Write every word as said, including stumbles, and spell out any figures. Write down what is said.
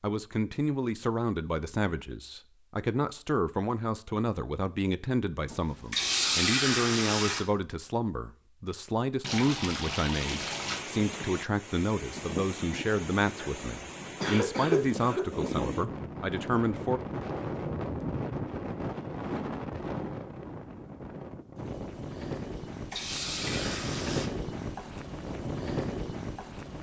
I was continually surrounded by the savages. I could not stir from one house to another without being attended by some of them, and even during the hours devoted to slumber, the slightest movement which I made seemed to attract the notice of those who shared the mats with me. In spite of these obstacles, however, I determined for